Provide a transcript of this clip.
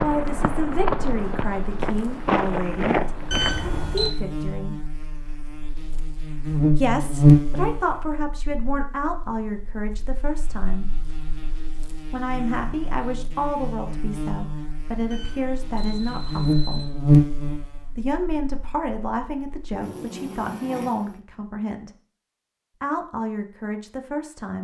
"Why, this is a victory!" cried the king, all radiant. "A thief victory." "Yes, but I thought perhaps you had worn out all your courage the first time." "When I am happy, I wish all the world to be so, but it appears that is not possible." The young man departed, laughing at the joke which he thought he alone could comprehend. "Out all your courage the first time,"